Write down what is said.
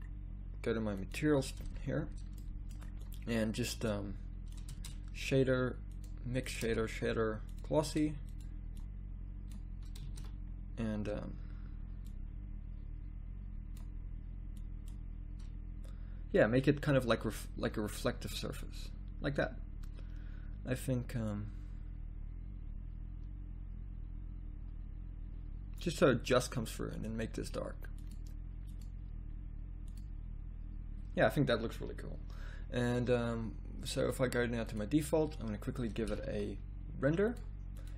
go to my materials here and just shader, mix shader, shader glossy, and yeah, make it kind of like a reflective surface, like that. I think just so it just comes through, and then make this dark. Yeah, I think that looks really cool. And so if I go now to my default, I'm going to quickly give it a render,